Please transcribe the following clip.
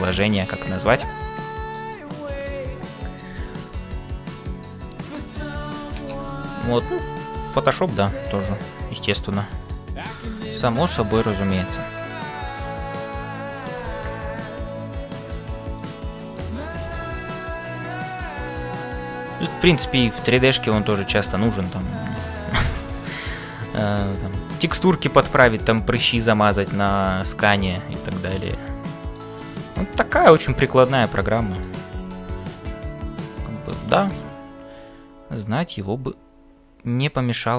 приложение, как назвать. Вот, Photoshop, да, тоже, естественно. Само собой, разумеется. В принципе, и в 3D-шке он тоже часто нужен, там, текстурки подправить, там прыщи замазать на скане и так далее. Вот такая очень прикладная программа. Как бы, да, знать его бы не помешало.